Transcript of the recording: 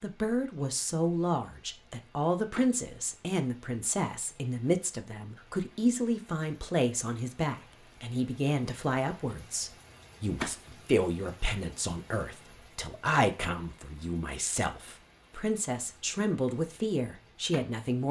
The bird was so large that all the princes and the princess in the midst of them could easily find place on his back, and he began to fly upwards. "You must fill your penance on earth till I come for you myself." Princess trembled with fear. She had nothing more